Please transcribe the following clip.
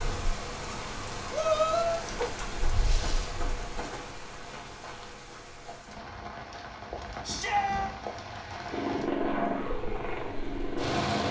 (no speech)